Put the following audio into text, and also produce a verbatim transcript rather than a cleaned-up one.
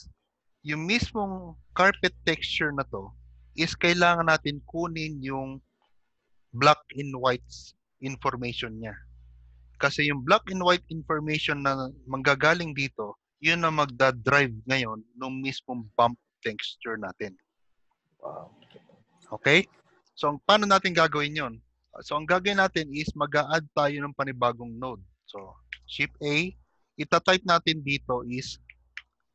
yung mismong carpet texture na to is kailangan natin kunin yung black and white information niya. Kasi yung black and white information na manggagaling dito, yun na magda-drive ngayon ng mismong bump texture natin. Wow. Okay? So, paano natin gagawin yun? So, ang gagawin natin is mag-a-add tayo ng panibagong node. So, Shift A, itatype natin dito is